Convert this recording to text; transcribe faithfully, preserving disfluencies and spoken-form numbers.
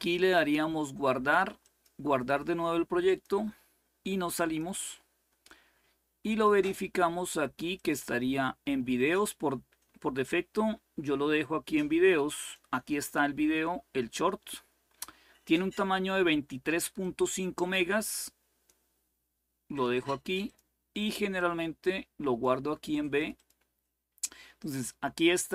Aquí le daríamos guardar, guardar de nuevo el proyecto y nos salimos. Y lo verificamos aquí que estaría en videos por, por defecto. Yo lo dejo aquí en videos. Aquí está el video, el short. Tiene un tamaño de veintitrés punto cinco megas. Lo dejo aquí y generalmente lo guardo aquí en B. Entonces aquí está.